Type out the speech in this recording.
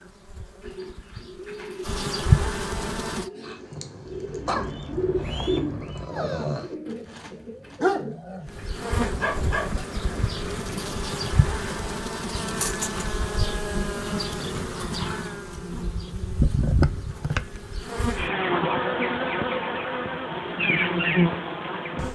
(no speech)